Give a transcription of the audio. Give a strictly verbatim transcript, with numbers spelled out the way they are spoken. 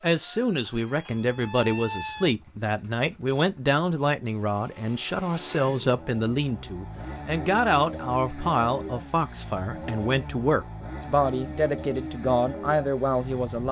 As soon as we reckoned everybody was asleep that night, we went down to Lightning Rod and shut ourselves up in the lean-to, and got out our pile of foxfire and went to work. His body, dedicated to God either while he was alive